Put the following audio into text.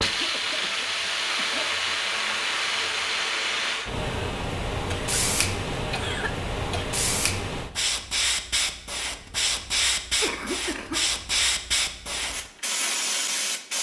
(no speech)